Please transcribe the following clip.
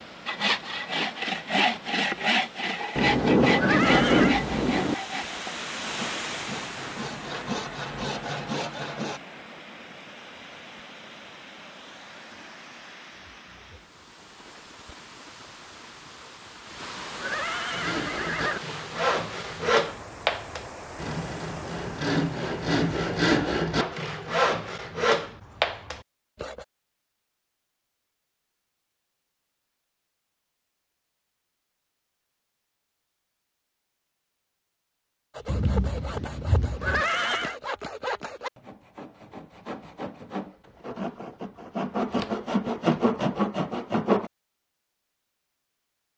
(no speech)